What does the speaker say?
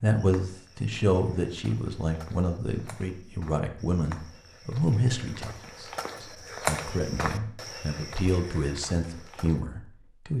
That was to show that she was like one of the great erotic women of whom history tells us. That Creighton have appealed to his sense of humor, to